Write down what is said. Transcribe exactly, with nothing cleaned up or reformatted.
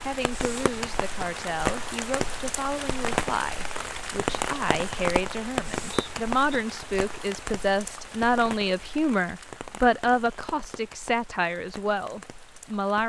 Having perused the cartel, he wrote the following reply, which I carried to Herman. The modern spook is possessed not only of humor, but of a caustic satire as well. Malaria